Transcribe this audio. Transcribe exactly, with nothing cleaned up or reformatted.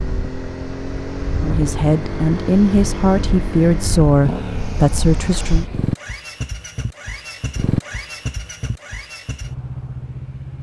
In his head and in his heart he feared sore that Sir Tristram